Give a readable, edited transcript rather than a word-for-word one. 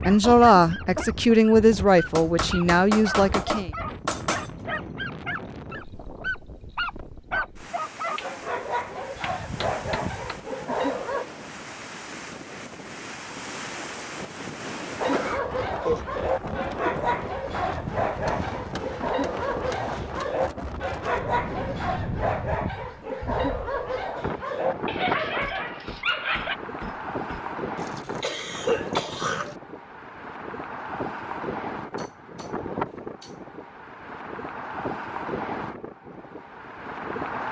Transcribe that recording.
Enjolras, executing with his rifle, which he now used like a cane.